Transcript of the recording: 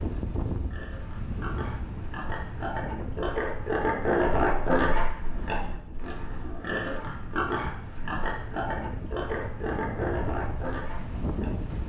(no speech)